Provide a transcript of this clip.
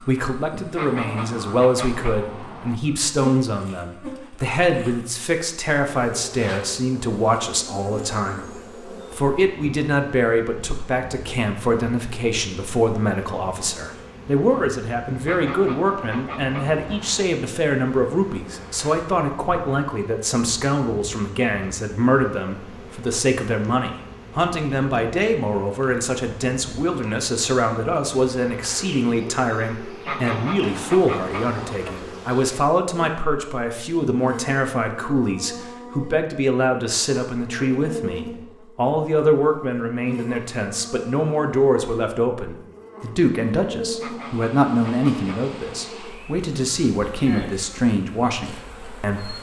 We collected the remains as well as we could and heaped stones on them. The head, with its fixed, terrified stare, seemed to watch us all the time. For it we did not bury, but took back to camp for identification before the medical officer. They were, as it happened, very good workmen, and had each saved a fair number of rupees, so I thought it quite likely that some scoundrels from the gangs had murdered them for the sake of their money. Hunting them by day, moreover, in such a dense wilderness as surrounded us was an exceedingly tiring and really foolhardy undertaking. I was followed to my perch by a few of the more terrified coolies, who begged to be allowed to sit up in the tree with me. All the other workmen remained in their tents, but no more doors were left open. The Duke and Duchess, who had not known anything about this, waited to see what came of this strange washing. And